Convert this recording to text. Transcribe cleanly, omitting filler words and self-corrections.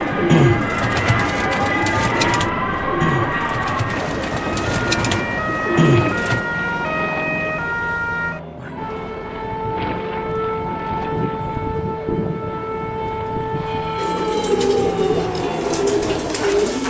(no speech)